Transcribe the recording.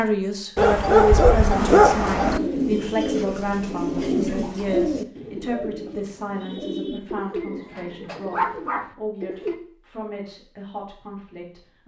Marius, but always present and smiling, the inflexible grandfather who for years interpreted this silence as a profound concentration of wrath, augured from it a hot conflict,